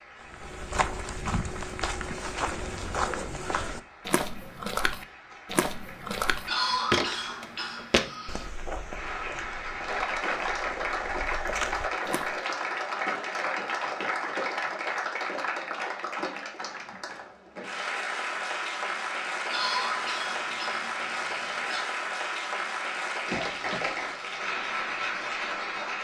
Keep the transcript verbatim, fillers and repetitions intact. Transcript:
(no speech)